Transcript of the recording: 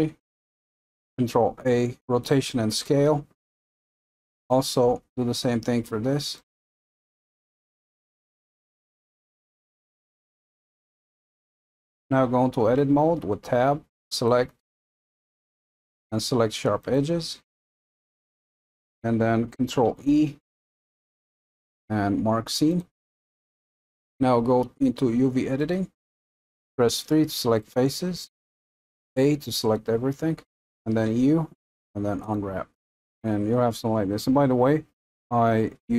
Control A, rotation and scale. Also do the same thing for this. Now go into edit mode with tab, select sharp edges, and then Control E and mark seam. Now go into UV editing, press 3 to select faces, A to select everything, and then U, and then unwrap, and you'll have something like this. And by the way, I